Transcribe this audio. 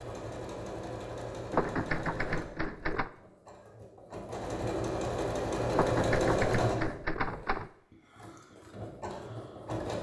(no speech)